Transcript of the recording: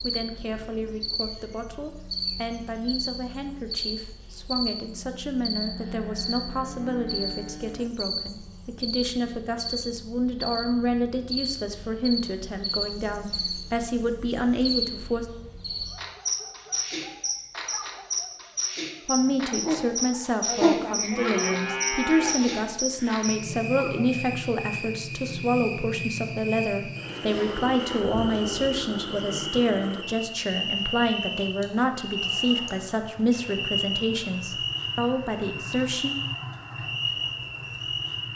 We then carefully recorked the bottle, and by means of a handkerchief swung it in such a manner that there was no possibility of its getting broken. The condition of Augustus's wounded arm rendered it useless for him to attempt going down, as he would be unable to force upon me to exert myself for a common deliverance. Peters and Augustus now made several ineffectual efforts to swallow portions of the leather. They replied to all my assertions with a stare and a gesture, implying that they were not to be deceived by such misrepresentations. So, by the exertion